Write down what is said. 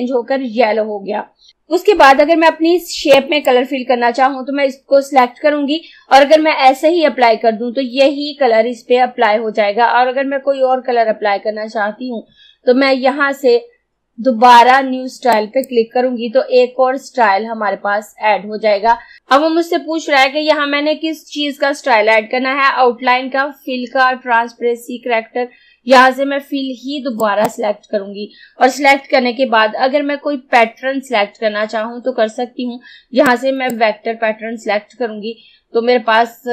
होकर येलो हो गया। उसके बाद अगर मैं अपनी शेप में कलर फिल करना चाहूँ तो मैं इसको सिलेक्ट करूंगी और अगर मैं ऐसे ही अप्लाई कर दूं तो यही कलर इस पे अप्लाई हो जाएगा। और अगर मैं कोई और कलर अप्लाई करना चाहती हूँ तो मैं यहाँ से दोबारा न्यू स्टाइल पे क्लिक करूंगी तो एक और स्टाइल हमारे पास ऐड हो जाएगा। अब वो मुझसे पूछ रहा है कि यहाँ मैंने किस चीज का स्टाइल ऐड करना है, आउटलाइन का, फिल का, ट्रांसपेरेंसी, करैक्टर। यहाँ से मैं फिल ही दोबारा सिलेक्ट करूंगी और सिलेक्ट करने के बाद अगर मैं कोई पैटर्न सिलेक्ट करना चाहूँ तो कर सकती हूँ। यहाँ से मैं वेक्टर पैटर्न सिलेक्ट करूंगी तो मेरे पास